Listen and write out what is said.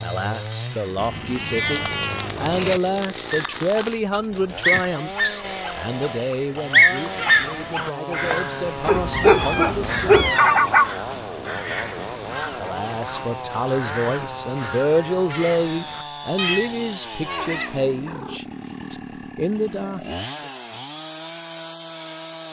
Alas, the lofty city, and alas, the trebly 100 triumphs, and the day when Brutus made the dagger's edge surpass the 100 swords. Alas for Tulla's voice, and Virgil's lay, and Livy's pictured page in the dust.